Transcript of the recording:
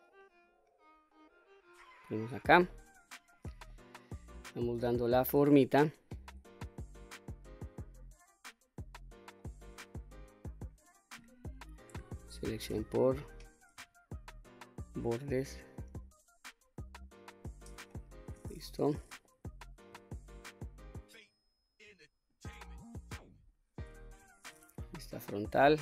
Vamos acá. Vamos dando la formita. Selección por bordes. Listo. Esta frontal.